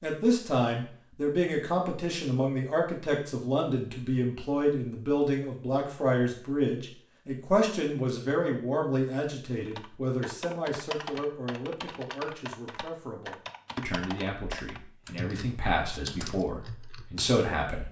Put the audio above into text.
At this time, there being a competition among the architects of London to be employed in the building of Blackfriars Bridge, a question was very warmly agitated whether semicircular or elliptical arches were preferable. Returned to the apple tree, and everything passed as before. And so it happened.